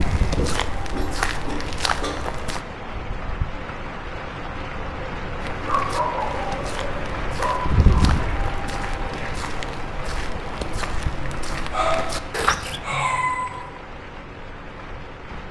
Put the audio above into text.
(no speech)